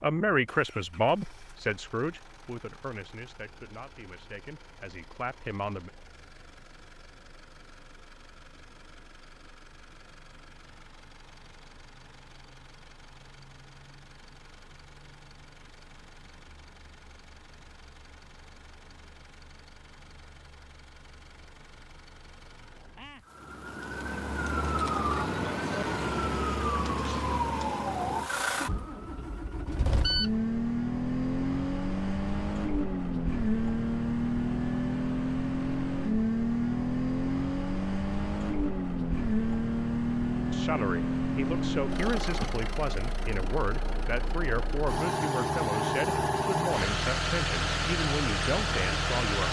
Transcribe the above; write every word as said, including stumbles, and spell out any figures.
"A Merry Christmas, Bob," said Scrooge, with an earnestness that could not be mistaken, as he clapped him on the back. Salary. He looked so irresistibly pleasant, in a word, that three or four good-humored fellows said, "Good morning, Sir Clinton, even when you don't dance while you are